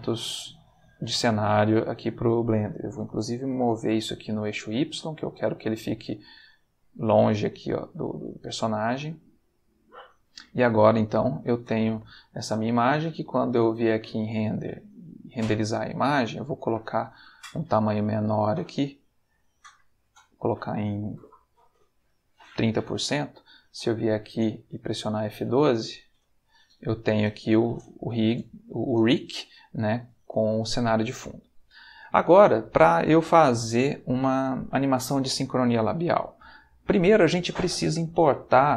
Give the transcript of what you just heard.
de cenário aqui para o Blender. Eu vou inclusive mover isso aqui no eixo Y, que eu quero que ele fique longe aqui, ó, do personagem. E agora então eu tenho essa minha imagem que quando eu vier aqui em renderizar a imagem, eu vou colocar um tamanho menor aqui, vou colocar em 30%. Se eu vier aqui e pressionar F12, eu tenho aqui o rig, né, com o cenário de fundo. Agora, para eu fazer uma animação de sincronia labial, primeiro a gente precisa importar